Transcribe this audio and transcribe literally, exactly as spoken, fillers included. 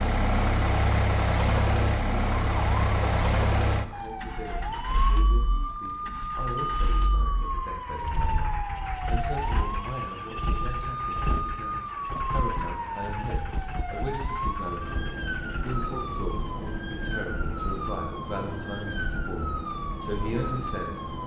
Hypothetically speaking, I also was married on the deathbed of my wife, and certainly I am not the less happy of that account. Her account I am here. I wish to see Valentine. Guilford thought it would be terrible to reply that Valentine was at a ball, so he only said,